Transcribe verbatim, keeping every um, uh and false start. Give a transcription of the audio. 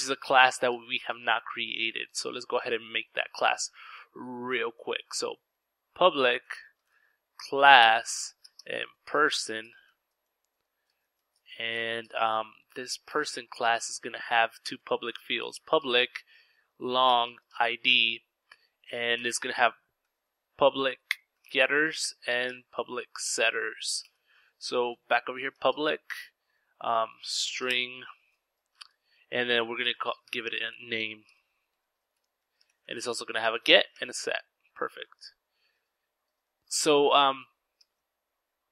is a class that we have not created. So let's go ahead and make that class real quick. So public class and person, and um, this person class is going to have two public fields, public long I D, and it's going to have public getters and public setters. So back over here, public um, string, and then we're going to give it a name, and it's also going to have a get and a set. Perfect. So um,